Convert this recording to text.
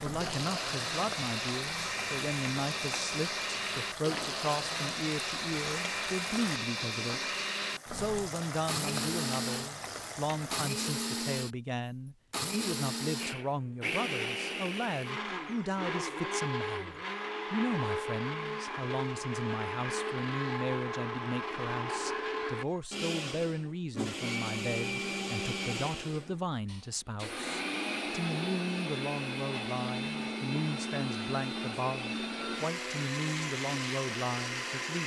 were like enough his blood, my dear, for when the knife has slit the throats across from ear to ear, they bleed because of it. Souls undone unto another, long time since the tale began, you would not live to wrong your brothers. Oh lad, you died as fits a man. You know, my friends, how long since in my house for a new marriage I did make carouse, divorced old barren reason from my bed, and took the daughter of the vine to spouse. In the moon the long road lies, the moon stands blank above, white in the moon the long road lies, that leads